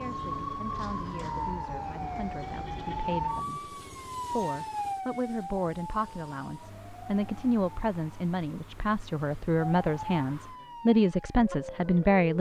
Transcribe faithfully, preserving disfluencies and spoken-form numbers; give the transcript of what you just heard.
scarcely be ten pounds a year the loser by the hundred that was to be paid them. For, what with her board and pocket allowance, and the continual presents in money which passed to her through her mother's hands, Lydia's expenses had been very little.